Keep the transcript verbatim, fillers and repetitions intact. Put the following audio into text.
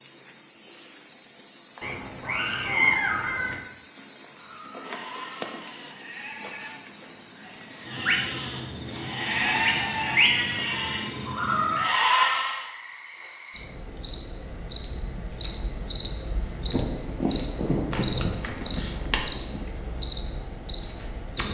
(no speech)